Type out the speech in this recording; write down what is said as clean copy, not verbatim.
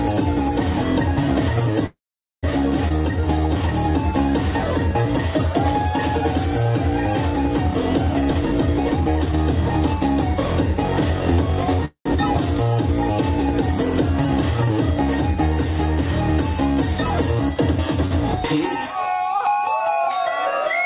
(no speech)